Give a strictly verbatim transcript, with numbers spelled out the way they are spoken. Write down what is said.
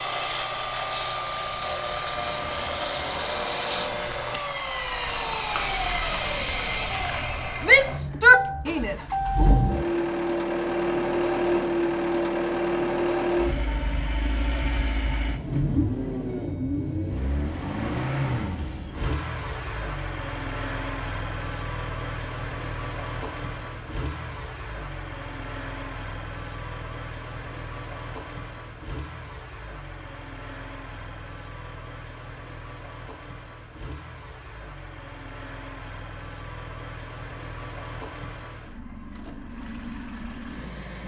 Mister Penis.